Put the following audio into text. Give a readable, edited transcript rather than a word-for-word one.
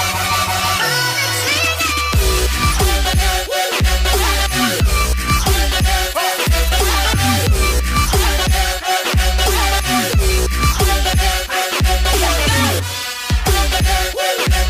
(no speech)